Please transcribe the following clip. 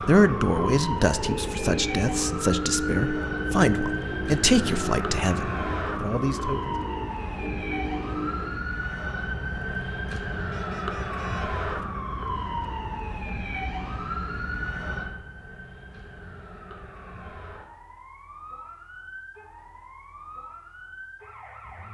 There are doorways and dust heaps for such deaths and such despair. Find one, and take your flight to heaven. And all these tokens...